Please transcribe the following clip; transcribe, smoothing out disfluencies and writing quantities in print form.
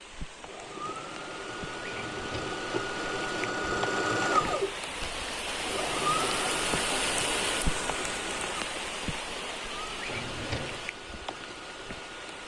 (no speech)